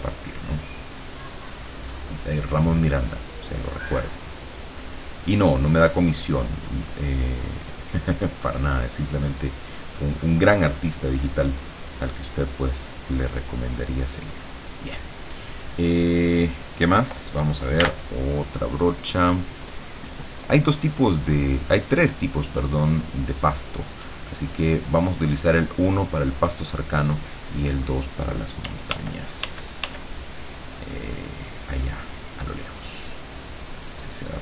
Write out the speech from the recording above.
rápido, ¿no? Ramón Miranda, se lo recuerdo. Y no me da comisión para nada, es simplemente un gran artista digital al que usted pues le recomendaría seguir. Bien, ¿qué más? Vamos a ver otra brocha. Hay tres tipos, perdón, de pasto, así que vamos a utilizar el 1 para el pasto cercano y el 2 para las montañas allá a lo lejos.